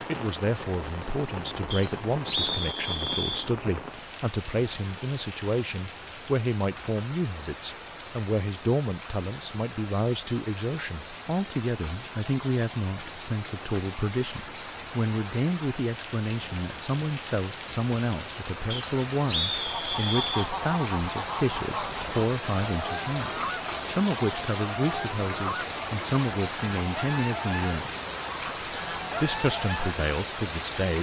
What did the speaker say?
It was therefore of importance to break at once his connection with Lord Studley, and to place him in a situation where he might form new habits, and where his dormant talents might be roused to exertion. Altogether, I think we have not a sense of total perdition. When we're damned with the explanation that someone soused someone else with a pailful of water, in which were thousands of fishes 4 or 5 inches long, some of which covered roofs of houses, and some of which remained 10 minutes in the air. This custom prevails to this day